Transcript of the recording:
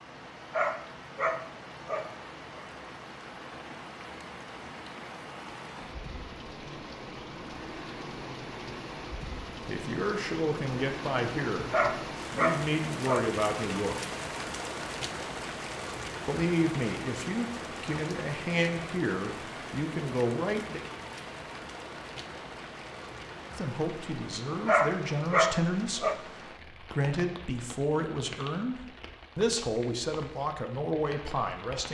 If your Ursula can get by here, you needn't worry about New York. Believe me, if you get a hand here, you can go right. And hope to deserve their generous tenderness, granted before it was earned. In this hole, we set a block of Norway pine resting